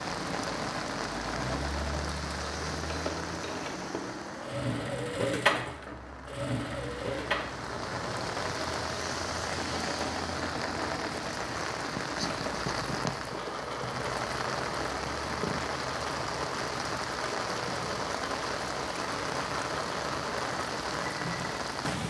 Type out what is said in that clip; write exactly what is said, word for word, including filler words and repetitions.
(no speech)